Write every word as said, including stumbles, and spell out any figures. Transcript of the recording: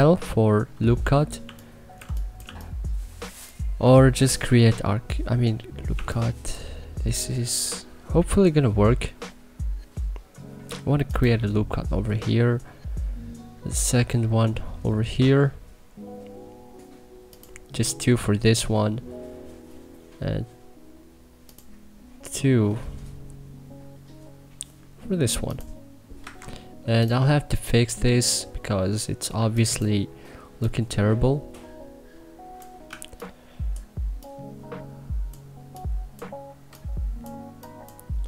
for loop cut, or just create arc. I mean loop cut. This is hopefully gonna work. I want to create a loop cut over here, the second one over here, just two for this one, and two for this one. And I'll have to fix this because it's obviously looking terrible.